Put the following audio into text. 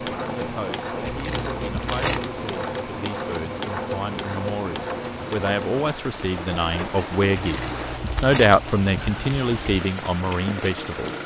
The coast in a hiding resort for these birds in time immemorial, where they have always received the name of wergids, no doubt from their continually feeding on marine vegetables.